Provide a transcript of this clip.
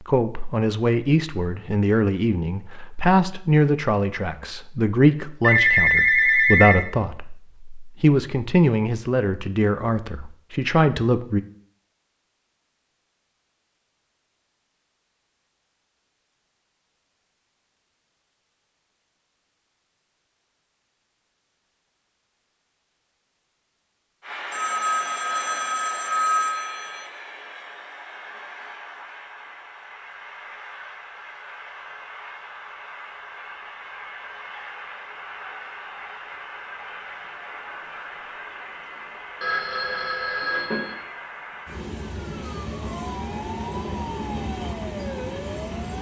Cope, on his way eastward in the early evening, passed near the trolley tracks the Greek lunch counter without a thought. He was continuing his letter to dear Arthur. She tried to look